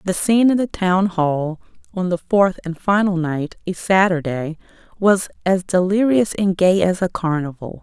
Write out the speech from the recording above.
The scene in the town hall on the fourth and final night, a Saturday, was as delirious and gay as a carnival.